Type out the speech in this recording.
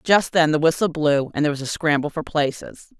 Just then the whistle blew, and there was a scramble for places.